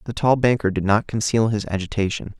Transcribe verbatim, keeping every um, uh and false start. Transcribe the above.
The tall banker did not conceal his agitation.